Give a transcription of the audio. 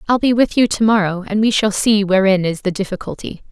I'll be with you tomorrow, and we shall see wherein is the difficulty.